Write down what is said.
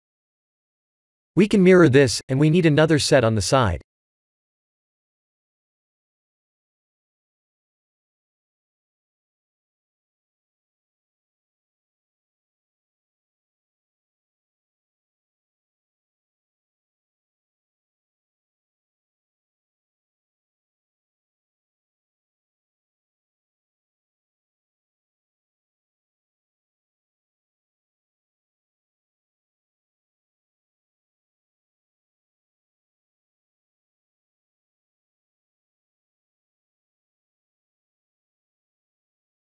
We can mirror this, and we need another set on the side.